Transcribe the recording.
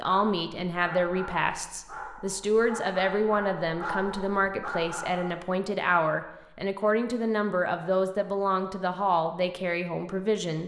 all meet and have their repasts. The stewards of every one of them come to the marketplace at an appointed hour, and according to the number of those that belong to the hall they carry home provisions.